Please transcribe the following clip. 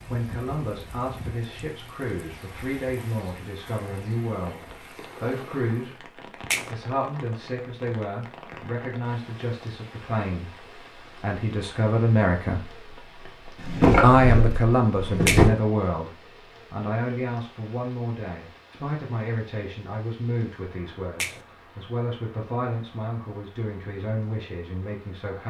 When Columbus asked for his ship's crews for 3 days more to discover a new world, those crews, disheartened and sick as they were, recognized the justice of the claim, and he discovered America. I am the Columbus of this nether world, and I only ask for 1 more day. In spite of my irritation, I was moved with these words, as well as with the violence my uncle was doing to his own wishes in making so